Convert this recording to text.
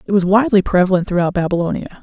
It was widely prevalent throughout Babylonia.